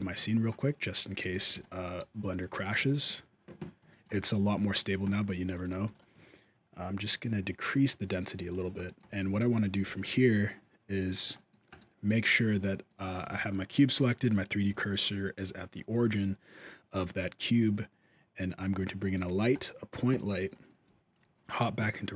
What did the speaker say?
my scene real quick, just in case Blender crashes. It's a lot more stable now, but you never know. I'm just going to decrease the density a little bit. And what I want to do from here is make sure that I have my cube selected, my 3D cursor is at the origin of that cube, and I'm going to bring in a light, a point light, hop back into